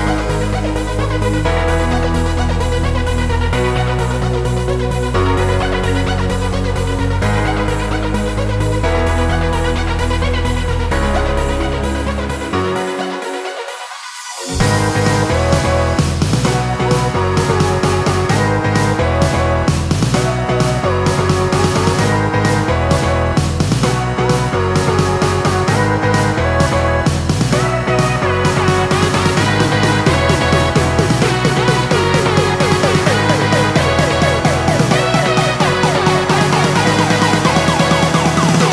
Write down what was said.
(no speech)